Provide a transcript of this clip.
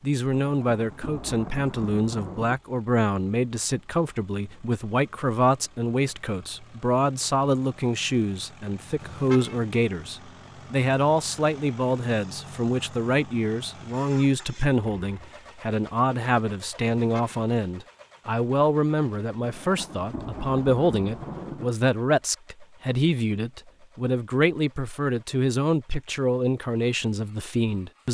These were known by their coats and pantaloons of black or brown, made to sit comfortably, with white cravats and waistcoats, broad, solid-looking shoes, and thick hose or gaiters. They had all slightly bald heads, from which the right ears, long used to pen-holding, had an odd habit of standing off on end. I well remember that my first thought, upon beholding it, was that Retzsch, had he viewed it, would have greatly preferred it to his own pictorial incarnations of the fiend.